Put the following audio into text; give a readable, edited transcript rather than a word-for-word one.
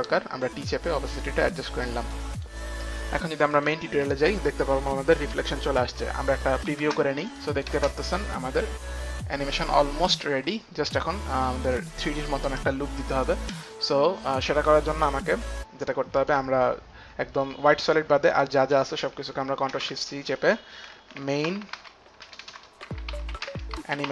দরকার আমরা টি চেপে অপাসিটিটা অ্যাডজাস্ট করে নিলাম। এখন যদি আমরা মেইন টিউটোরিয়ালে যাই দেখতে পাবো আমাদের রিফ্লেকশন চলে আসছে। আমরা একটা প্রিভিউ করে নিই। সো দেখতে পাচ্ছেন আমাদের অ্যানিমেশন অলমোস্ট রেডি, জাস্ট এখন আমাদের 3Dর মতন একটা লুক দিতে হবে। সো সেটা করার জন্য আমাকে যেটা করতে হবে, আমরা একদম হোয়াইট সলিড বাদে আর যা যা আছে সব কিছুকে আমরা Ctrl+Shift+C চেপে মেইন